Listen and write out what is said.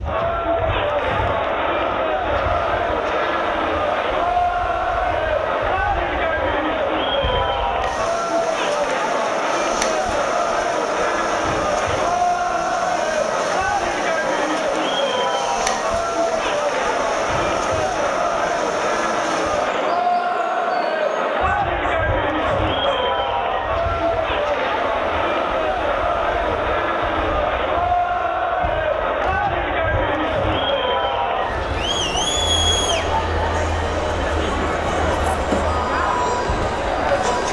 (no speech)